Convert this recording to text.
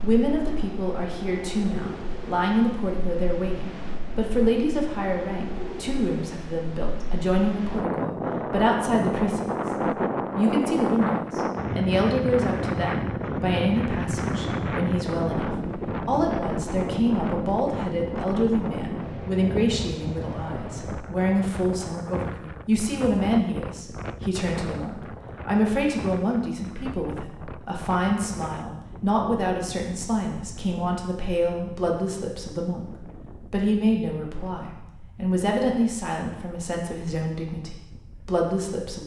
Women of the people are here too now, lying in the portico there waiting. But for ladies of higher rank, 2 rooms have been built, adjoining the portico, but outside the precincts. You can see the windows, and the elder goes up to them, by an inner passage, when he's well enough. All at once there came up a bald-headed, elderly man, with ingratiating little eyes, wearing a full summer overcoat. You see what a man he is, he turned to the monk. I'm afraid to go among decent people with him. A fine smile, not without a certain slyness, came onto the pale, bloodless lips of the monk. But he made no reply, and was evidently silent from a sense of his own dignity. Bloodless lips of